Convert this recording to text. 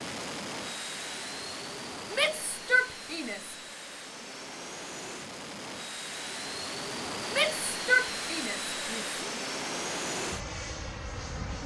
Mr. Penis. Mr. Penis.